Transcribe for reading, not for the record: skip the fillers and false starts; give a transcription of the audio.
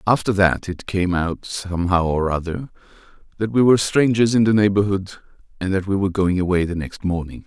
After that, it came out somehow or other that we were strangers in the neighborhood and that we were going away the next morning.